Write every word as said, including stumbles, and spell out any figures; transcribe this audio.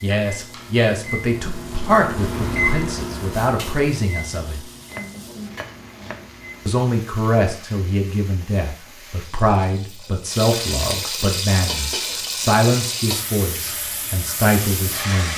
Yes, yes, but they took part with the princes without appraising us of it. He was only caressed till he had given death, but pride, but self-love, but madness, silenced his voice and stifled its name.